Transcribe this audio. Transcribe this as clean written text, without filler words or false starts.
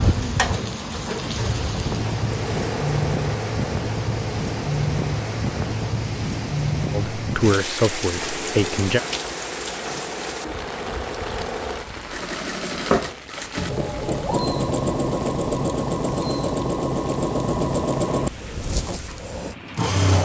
Tour southward, a conjecture.